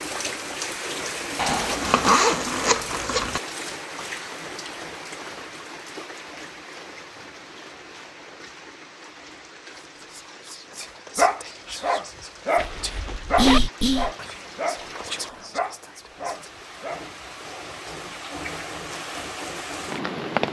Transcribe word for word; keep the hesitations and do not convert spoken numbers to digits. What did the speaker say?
(no speech)